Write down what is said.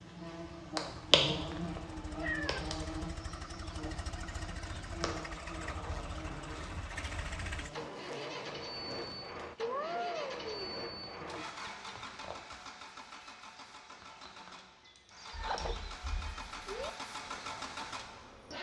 (no speech)